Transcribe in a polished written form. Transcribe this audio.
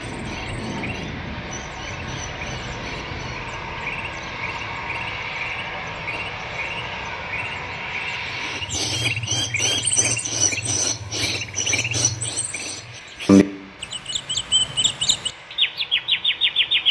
(no speech)